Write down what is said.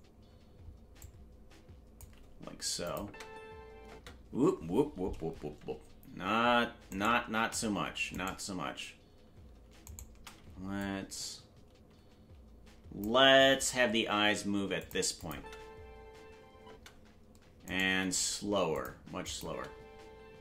Like so. Whoop, whoop, whoop, whoop, whoop, whoop. Not so much. Not so much. Let's have the eyes move at this point. And slower. Much slower.